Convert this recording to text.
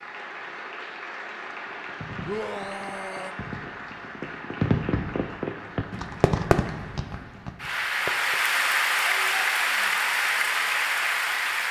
(no speech)